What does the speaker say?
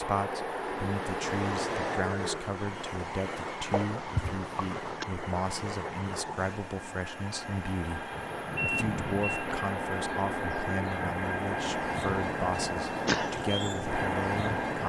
spots. Beneath the trees, the ground is covered to a depth of 2 or 3 feet with mosses of indescribable freshness and beauty. A few dwarf conifers often clamber down the rich, furred bosses, together with Himalayan